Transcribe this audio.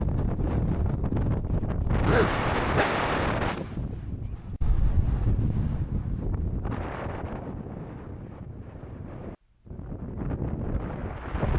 (no speech)